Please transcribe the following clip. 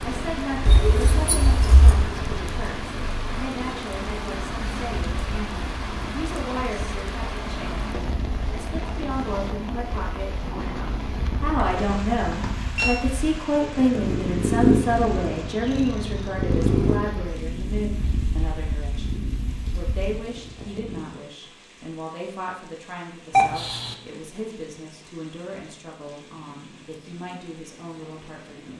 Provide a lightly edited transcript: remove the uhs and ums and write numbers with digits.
How, I don't know. But I could see quite plainly that in some subtle way Germany was regarded as a collaborator who moved in another direction. What they wished, he did not wish. And while they fought for the triumph of the South, it was his business to endure and struggle on, that he might do his own little part for the Union.